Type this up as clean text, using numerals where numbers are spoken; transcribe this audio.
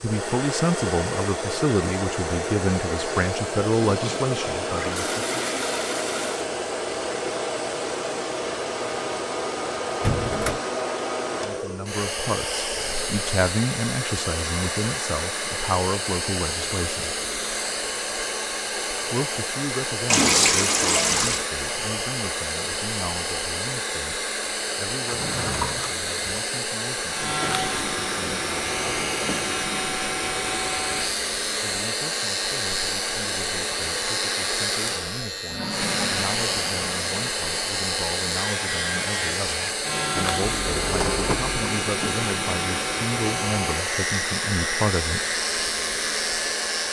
to be fully sensible of the facility which will be given to this branch of federal legislation by the number of parts, each having and exercising within itself the power of local legislation. Whilst the few representatives therefore of each state may bring with them a due knowledge of their own state, every representative will have much information to share. The impersonal experience of each individual state perfectly simple and uniform, knowledge of them in one part would involve a knowledge of them in every other, and the whole state might be competently represented by each single member taken from any part of it.